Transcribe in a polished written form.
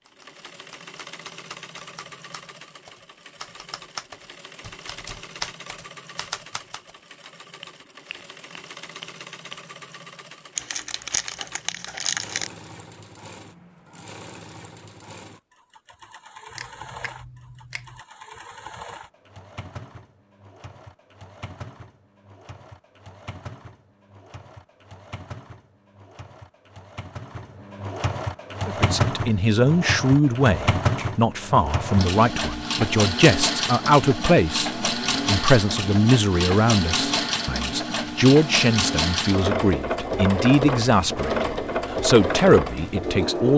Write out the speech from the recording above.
In his own shrewd way, not far from the right one, but your jests are out of place in presence of the misery around us. George Shenstone feels aggrieved, indeed exasperated, so terribly it takes all